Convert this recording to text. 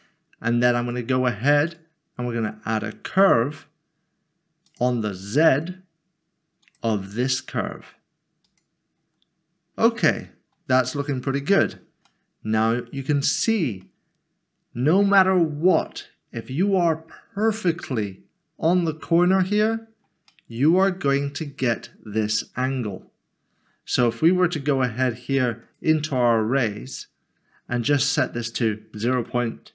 And then I'm going to go ahead and we're going to add a curve on the Z of this curve. Okay, that's looking pretty good. Now you can see, no matter what, if you are perfectly on the corner here, you are going to get this angle. So if we were to go ahead here into our arrays and just set this to 0.0